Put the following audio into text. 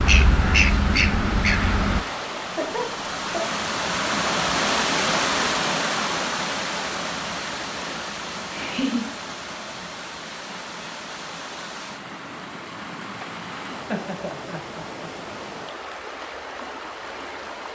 (no speech)